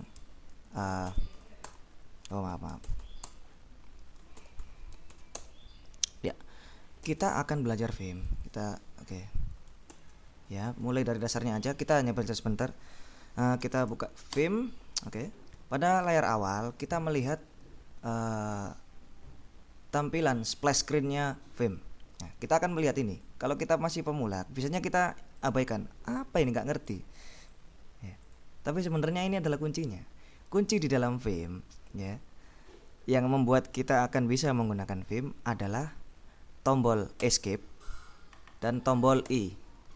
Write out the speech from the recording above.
maaf. Ya, kita akan belajar Vim. Ya, mulai dari dasarnya aja. Kita hanya belajar sebentar. Kita buka Vim. Pada layar awal kita melihat tampilan splash screen-nya Vim. Nah, kita akan melihat ini. Kalau kita masih pemula, biasanya kita abaikan. Apa ini, nggak ngerti. Ya. Tapi sebenarnya ini adalah kuncinya. Kunci di dalam Vim, ya, yang membuat kita akan bisa menggunakan Vim adalah tombol Escape dan tombol I.